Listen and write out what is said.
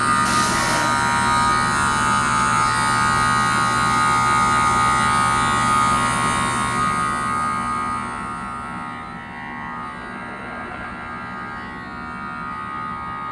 (no speech)